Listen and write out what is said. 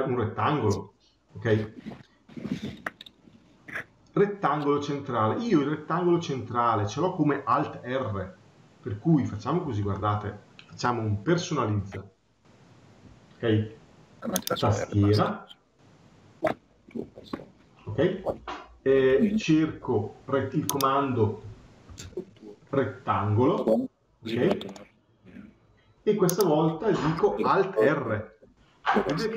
un rettangolo, ok? Rettangolo centrale. Io il rettangolo centrale ce l'ho come Alt R, per cui facciamo così, guardate, facciamo un personalizza, ok? Tastiera, ok? Cerco il comando rettangolo, ok? E questa volta dico Alt R. Vedete che